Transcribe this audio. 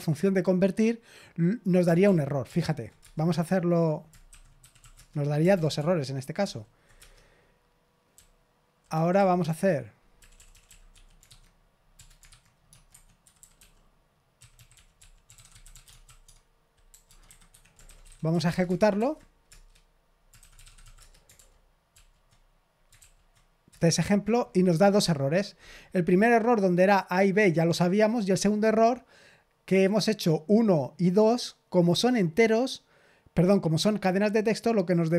función de convertir nos daría un error. Fíjate, vamos a hacerlo... Nos daría 2 errores en este caso. Ahora vamos a hacer... Vamos a ejecutarlo. Ese ejemplo y nos da 2 errores. El primer error donde era A y B ya lo sabíamos, y el segundo error que hemos hecho 1 y 2, como son enteros, perdón, como son cadenas de texto, lo que nos